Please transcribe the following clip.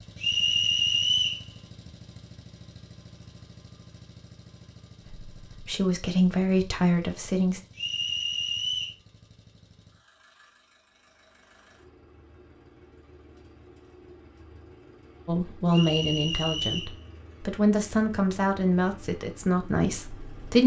She was getting very tired of sitting. Well made and intelligent. But when the sun comes out and melts it, it's not nice.